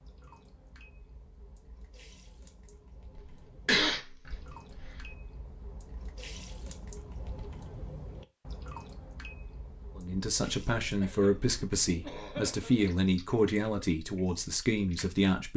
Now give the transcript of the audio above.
Into such a passion for episcopacy as to feel any cordiality towards the schemes of the Archbishop